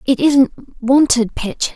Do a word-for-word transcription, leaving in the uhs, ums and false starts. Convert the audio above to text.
It isn't wanted, Pitch.